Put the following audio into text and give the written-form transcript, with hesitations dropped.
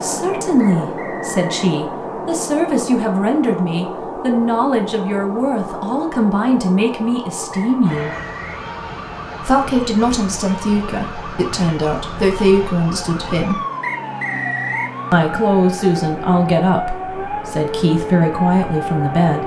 "Certainly," said she, "the service you have rendered me, the knowledge of your worth, all combine to make me esteem you." Thalcave did not understand Theuka, it turned out, though Theuka understood him. "My clothes, Susan, I'll get up," said Keith very quietly from the bed.